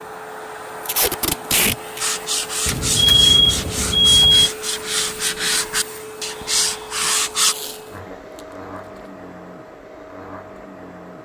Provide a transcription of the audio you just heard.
(no speech)